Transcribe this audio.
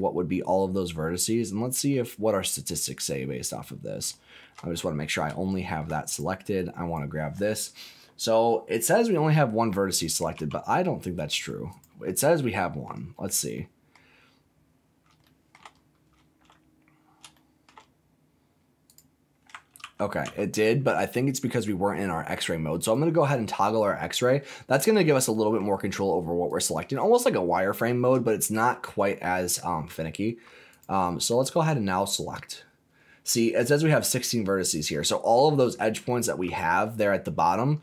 what would be all of those vertices. And let's see if what our statistics say based off of this. I just want to make sure I only have that selected. I want to grab this. So it says we only have one vertice selected, but I don't think that's true. It says we have one. Let's see. Okay, it did, but I think it's because we weren't in our X-ray mode. So I'm gonna go ahead and toggle our X-ray. That's gonna give us a little bit more control over what we're selecting, almost like a wireframe mode, but it's not quite as finicky. So let's go ahead and now select. See, it says we have 16 vertices here. So all of those edge points that we have there at the bottom,